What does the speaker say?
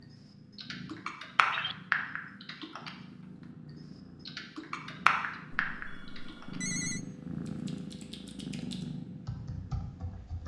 (no speech)